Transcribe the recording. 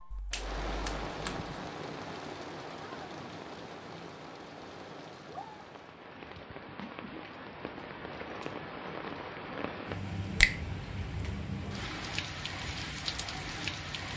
(no speech)